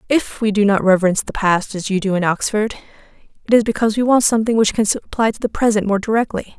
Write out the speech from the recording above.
If we do not reverence the past as you do in Oxford, it is because we want something which can apply to the present more directly.